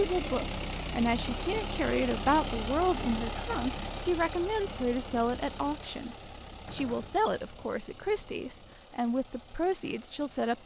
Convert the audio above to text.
valuable books, and as she can't carry it about the world in her trunk, he recommends her to sell it at auction. She will sell it, of course, at Christie's, and with the proceeds she'll set up